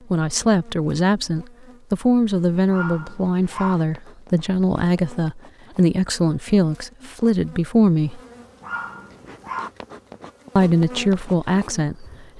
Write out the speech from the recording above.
When I slept or was absent, the forms of the venerable blind father, the gentle Agatha, and the excellent Felix flitted before me. I replied in a cheerful accent,